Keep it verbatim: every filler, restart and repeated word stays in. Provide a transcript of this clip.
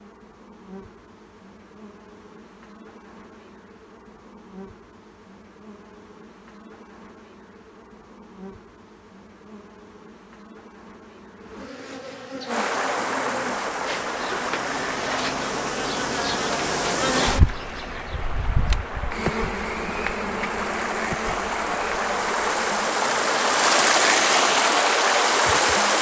(no speech)